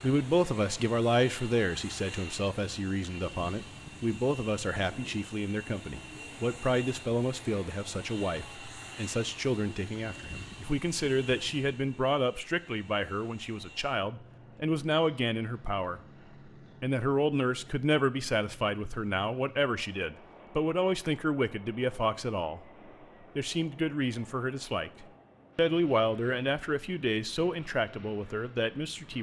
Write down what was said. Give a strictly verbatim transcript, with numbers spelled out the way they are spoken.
We would both of us give our lives for theirs, he said to himself as he reasoned upon it. We both of us are happy chiefly in their company. What pride this fellow must feel to have such a wife, and such children taking after him. If we consider that she had been brought up strictly by her when she was a child, and was now again in her power, and that her old nurse could never be satisfied with her now, whatever she did, but would always think her wicked to be a fox at all, there seemed good reason for her dislike. Steadily wilder, and after a few days so intractable with her that Mister T